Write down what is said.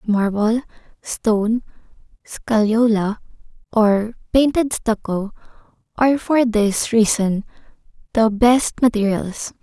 marble, stone, scagliola, or painted stucco are for this reason the best materials.